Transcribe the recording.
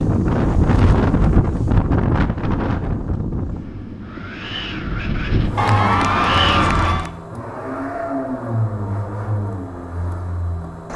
(no speech)